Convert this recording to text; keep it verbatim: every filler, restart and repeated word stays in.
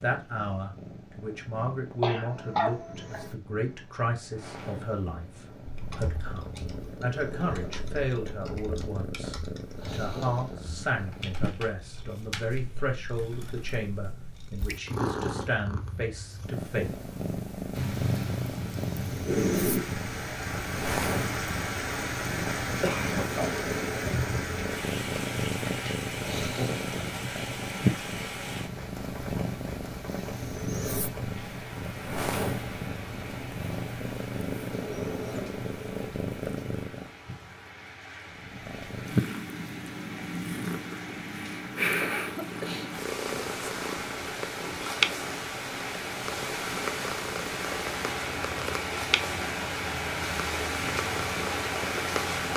that hour to which Margaret Wilmot had looked as the great crisis of her life had come, and her courage failed her all at once, and her heart sank in her breast on the very threshold of the chamber in which she was to stand face to face.